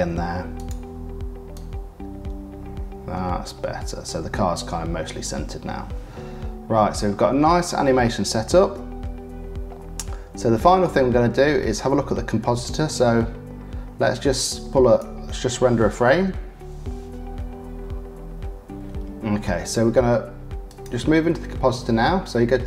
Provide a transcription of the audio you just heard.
in there. That's better. So the car's kind of mostly centered now. Right, so we've got a nice animation set up. So the final thing we're going to do is have a look at the compositor. So let's just render a frame. Okay, so we're going to just move into the compositor now. So you go to